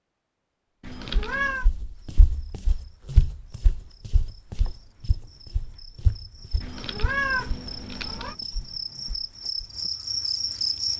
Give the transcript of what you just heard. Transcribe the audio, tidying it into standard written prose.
(no speech)